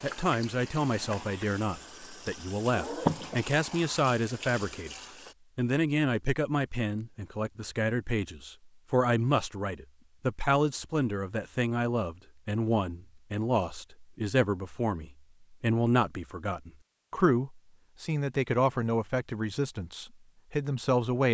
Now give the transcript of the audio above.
At times I tell myself I dare not, that you will laugh, and cast me aside as a fabricator, and then again I pick up my pen and collect the scattered pages, for I must write it. The pallid splendor of that thing I loved, and won, and lost, is ever before me, and will not be forgotten. Crewe, seeing that they could offer no effective resistance, hid themselves away